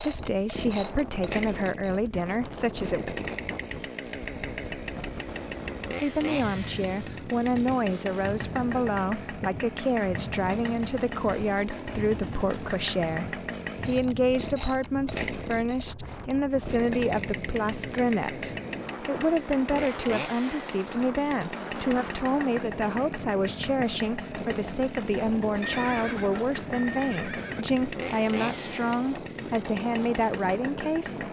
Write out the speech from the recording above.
This day she had partaken of her early dinner, such as it was in the armchair, when a noise arose from below, like a carriage driving into the courtyard through the porte-cochere. The engaged apartments furnished in the vicinity of the Place Grenette. It would have been better to have undeceived me then, to have told me that the hopes I was cherishing for the sake of the unborn child were worse than vain. I am not strong as to hand me that writing case.